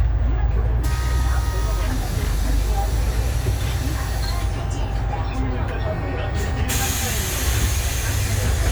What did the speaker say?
(no speech)